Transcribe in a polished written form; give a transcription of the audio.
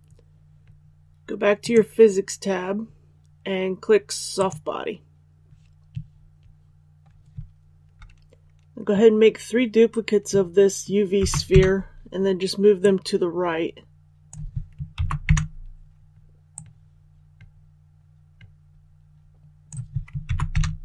Go back to your Physics tab and click Soft Body. Go ahead and make 3 duplicates of this UV sphere and then just move them to the right.